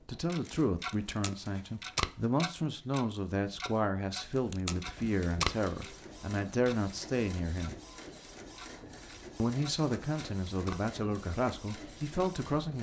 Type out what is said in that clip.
"To tell the truth," returned Sancho, "the monstrous nose of that squire has filled me with fear and terror, and I dare not stay near him." When he saw the countenance of the bachelor Carrasco, he fell to crossing